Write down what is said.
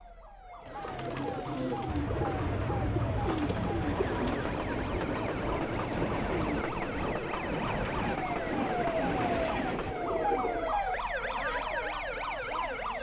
(no speech)